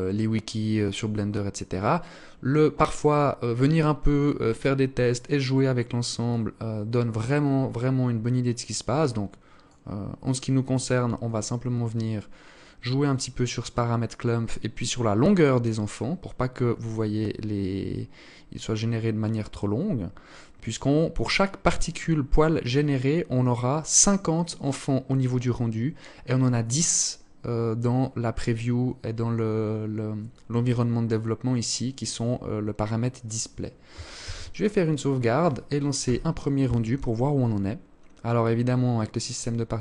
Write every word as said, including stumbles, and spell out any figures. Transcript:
les wikis sur Blender, et cetera. Le, parfois, euh, venir un peu euh, faire des tests et jouer avec l'ensemble euh, donne vraiment, vraiment une bonne idée de ce qui se passe. Donc, euh, en ce qui nous concerne, on va simplement venir jouer un petit peu sur ce paramètre clump et puis sur la longueur des enfants pour pas que vous voyez les, ils soient générés de manière trop longue. Puisqu'on, pour chaque particule poil générée, on aura cinquante enfants au niveau du rendu et on en a dix Euh, dans la preview et dans l'environnement le, le, de développement ici qui sont euh, le paramètre display. Je vais faire une sauvegarde et lancer un premier rendu pour voir où on en est. Alors évidemment avec le système de particule